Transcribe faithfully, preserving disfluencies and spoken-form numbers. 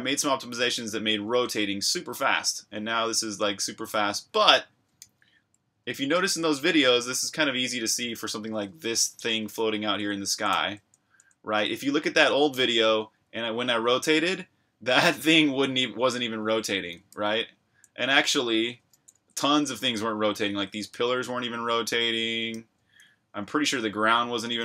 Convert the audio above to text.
I made some optimizations that made rotating super fast, and now this is like super fast. But if you notice in those videos, this is kind of easy to see for something like this thing floating out here in the sky, right? If you look at that old video, and I, when I rotated, that thing wouldn't even, wasn't even rotating, right? And actually, tons of things weren't rotating. Like these pillars weren't even rotating. I'm pretty sure the ground wasn't even